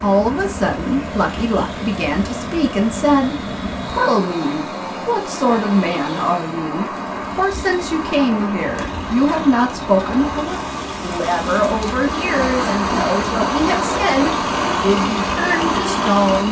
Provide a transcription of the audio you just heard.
All of a sudden, Lucky Luck began to speak and said, "Tell me, what sort of man are you? For since you came here, you have not spoken a word. Whoever overhears and knows what we have said will be turned to stone